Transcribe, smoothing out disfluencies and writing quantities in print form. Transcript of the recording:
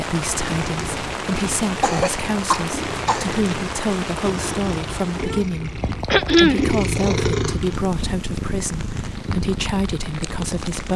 these tidings, and he sent for his counsellors, to whom he told the whole story from the beginning. And he caused Elphin to be brought out of prison, and he chided him because of his